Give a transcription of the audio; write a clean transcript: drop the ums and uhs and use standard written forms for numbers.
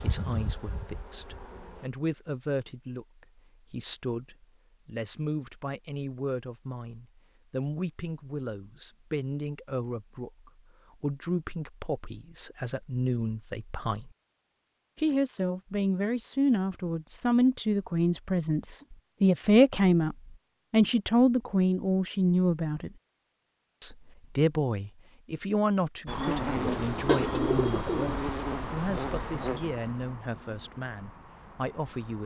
His eyes were fixed, and with averted look He stood, less moved by any word of mine Than weeping willows bending o'er a brook, Or drooping poppies as at noon they pine. She herself being very soon afterwards summoned to the Queen's presence, the affair came up, and she told the Queen all she knew about it. Dear boy, if you are not too critical to enjoy a woman of wealth who has but this year known her first man, I offer you